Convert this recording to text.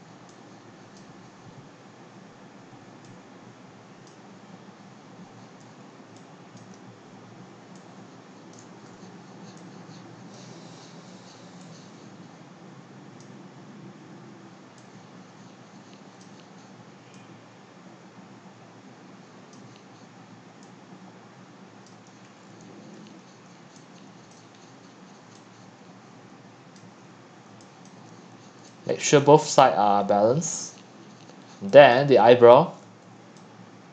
Make sure both sides are balanced. Then the eyebrow,